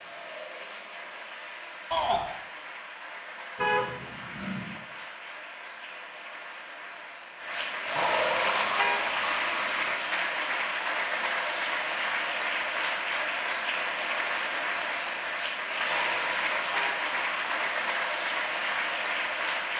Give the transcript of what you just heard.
(no speech)